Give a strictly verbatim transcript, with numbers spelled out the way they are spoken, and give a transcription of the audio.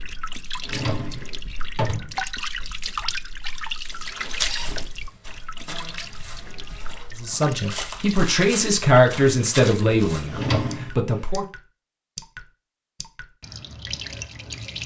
As a subject, he portrays his characters instead of labeling them, but the port